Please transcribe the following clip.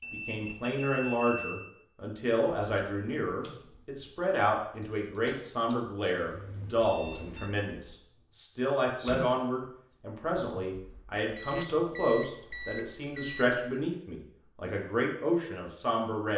became plainer and larger until, as I drew nearer, it spread out into a great somber glare, dull and tremendous. Still I fled onward, and presently I had come so close that it seemed to stretch beneath me like a great ocean of somber red.